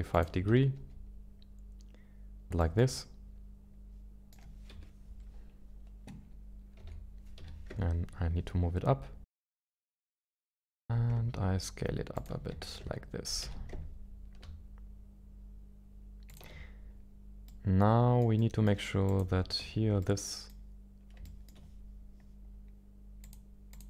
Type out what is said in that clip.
5-degree, like this. And I need to move it up. And I scale it up a bit like this. Now we need to make sure that here this